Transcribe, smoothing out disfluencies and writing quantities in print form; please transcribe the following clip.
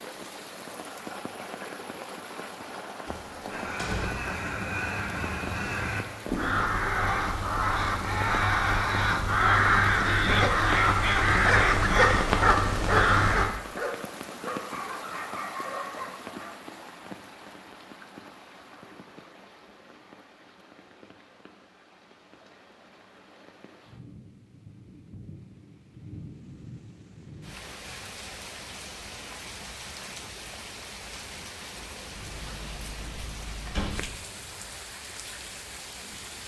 (no speech)